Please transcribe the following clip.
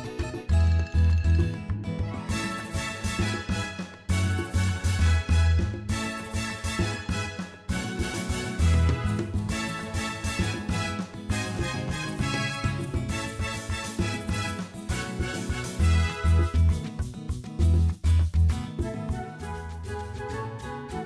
(no speech)